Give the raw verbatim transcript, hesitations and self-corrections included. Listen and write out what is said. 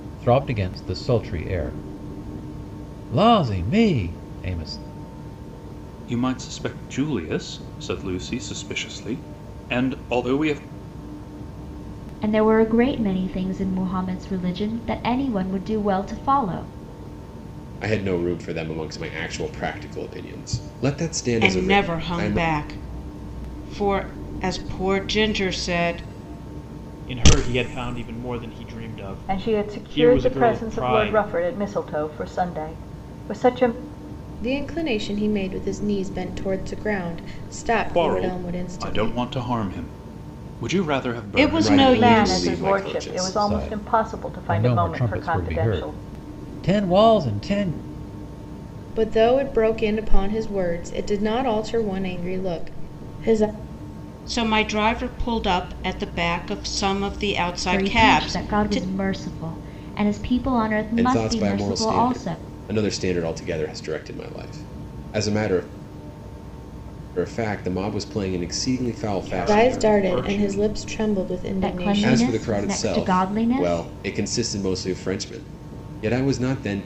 throbbed against the sultry air. "Lawsy me, Amos!" "You might suspect Julius," said Lucy suspiciously, "and although we have—" "And there were a great many things in Muhammad's religion that anyone would do well to follow." I had no room for them amongst my actual practical opinions. Let that stand as a... And never hung I'm back. For, as poor Ginger said... In her he had found even more than he dreamed of. And she had secured the presence of Lord Rufford at Mistletoe for Sunday. With such a... The inclination he made with his knees bent towards the ground stopped Lord Elmwood instantly. I don't want to harm him. Would you rather have burned... It was no use. Man as his lordship, it was almost Side. impossible to find a moment for confidential. Ten walls and ten... But though it broke in upon his words, it did not alter one angry look. His... So my driver pulled up at the back of some of the outside cabs. That God was merciful, and his people on earth and must be merciful also. Another standard altogether has directed my life. As a matter of For a fact, the mob was playing an exceedingly foul fashion. His eyes darted, and his lips trembled with indignation. As for the crowd itself, well, it consisted mostly of Frenchmen. Yet I was not then